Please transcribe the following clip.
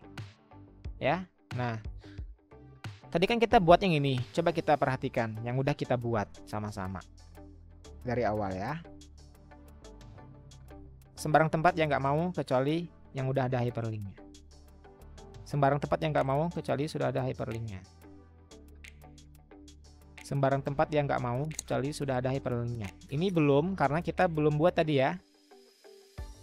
Ya. Nah, tadi kan kita buat yang ini. Coba kita perhatikan yang udah kita buat sama-sama dari awal ya. Sembarang tempat yang nggak mau kecuali yang udah ada hyperlinknya. Sembarang tempat yang nggak mau kecuali sudah ada hyperlinknya. Sembarang tempat yang nggak mau kecuali sudah ada hyperlinknya. Ini belum karena kita belum buat tadi ya.